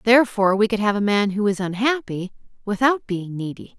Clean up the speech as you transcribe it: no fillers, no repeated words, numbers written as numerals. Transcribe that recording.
Therefore, we could have a man who is unhappy without being needy.